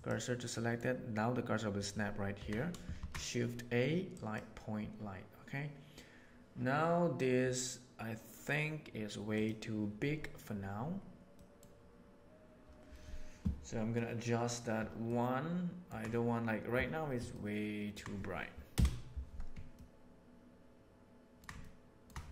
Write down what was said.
Cursor to selected. Now the cursor will snap right here. Shift A, light, point, light. Okay. Now this I think is way too big for now. So I'm gonna adjust that one. I don't want, like right now it's way too bright.